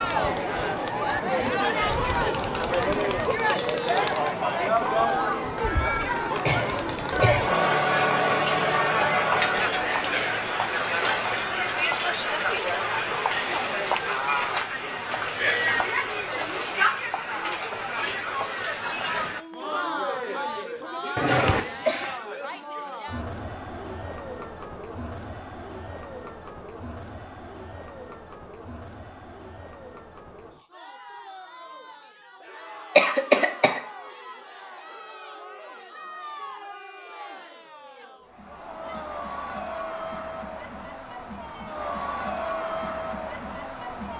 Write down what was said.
(no speech)